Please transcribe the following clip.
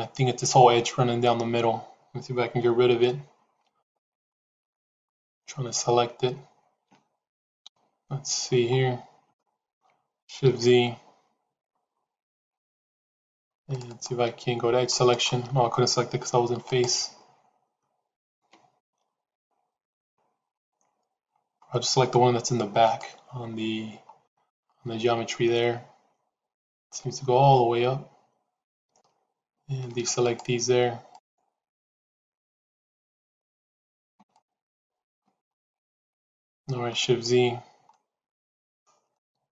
I think it's this whole edge running down the middle. Let's see if I can get rid of it. Trying to select it. Let's see here. Shift Z. And let's see if I can go to edge selection. No, I couldn't select it because I was in face. I'll just select the one that's in the back on the geometry there. It seems to go all the way up. And deselect these there. Alright, Shift Z.